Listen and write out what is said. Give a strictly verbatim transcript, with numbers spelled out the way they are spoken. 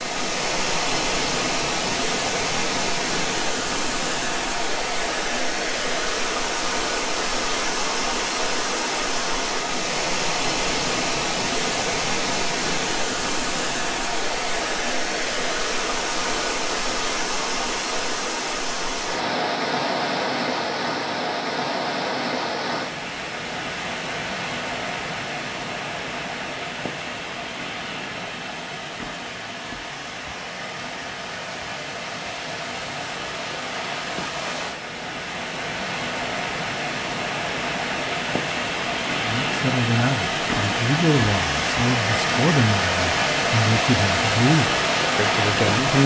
Settle down and ego-wise, save this ordinary and make you have to breathe.